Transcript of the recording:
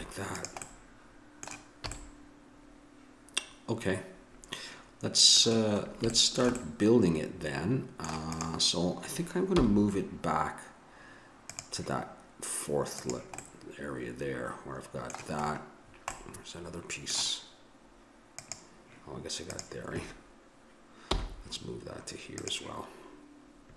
Like that. Okay. Let's start building it then. So I think I'm going to move it back to that fourth area there where I've got that. There's another piece. Oh, I guess I got it there. Right? Let's move that to here as well.